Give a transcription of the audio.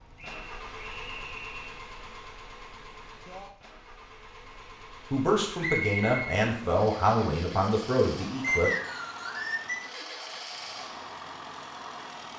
who burst from Pegāna and fell howling upon the throat of the Eclipse.